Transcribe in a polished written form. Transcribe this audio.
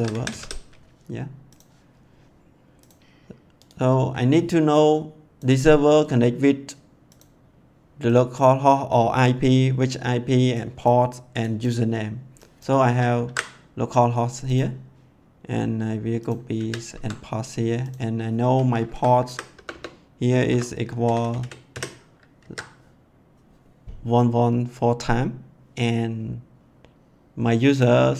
servers. Yeah. So I need to know this server connect with the local host or IP, which IP and port and username. So I have localhost here, and I will copy and paste here, and I know my port here is equal 114 times, and my user